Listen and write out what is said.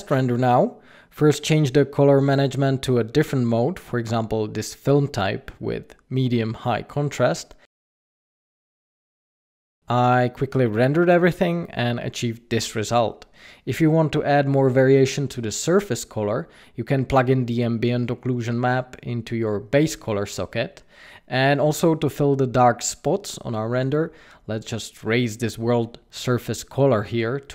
render now. First, change the color management to a different mode, for example, this film type with medium high contrast. I quickly rendered everything and achieved this result. If you want to add more variation to the surface color, you can plug in the ambient occlusion map into your base color socket. And also to fill the dark spots on our render, let's just raise this world surface color here